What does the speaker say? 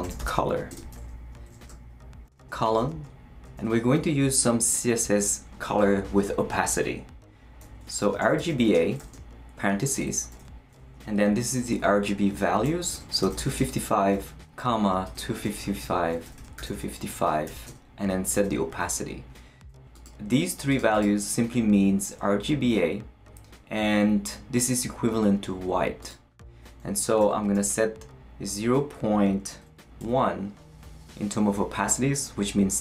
color column, and we're going to use some CSS color with opacity. So RGBA parentheses, and then this is the RGB values, so 255, 255, 255, and then set the opacity. These three values simply means RGBA, and this is equivalent to white. And so I'm gonna set 0.1 in terms of opacities, which means